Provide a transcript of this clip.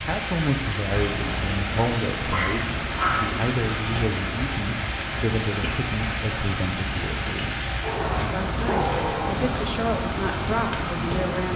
Cats almost invariably seem holder, right? We either usually eaten, given to the kittens or presented to their parents. Last night, as if to show it was not dropped as the year ran